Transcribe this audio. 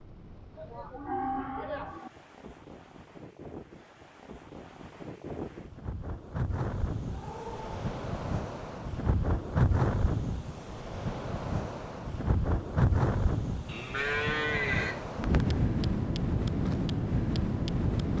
(no speech)